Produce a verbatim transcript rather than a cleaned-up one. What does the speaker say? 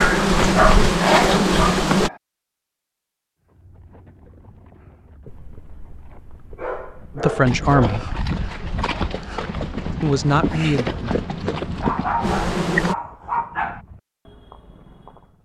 The French army was not real.